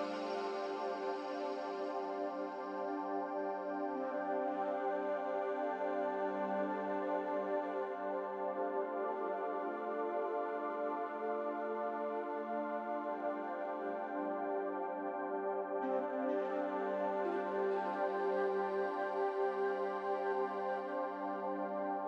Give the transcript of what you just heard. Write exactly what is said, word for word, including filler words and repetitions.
(no speech)